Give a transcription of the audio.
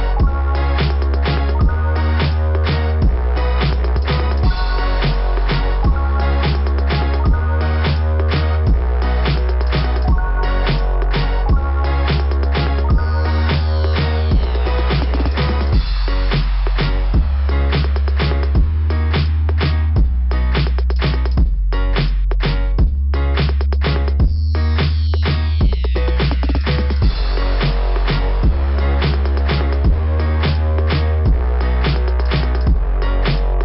(no speech)